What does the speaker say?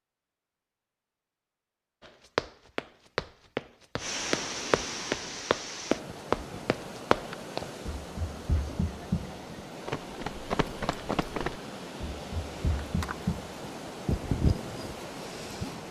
(no speech)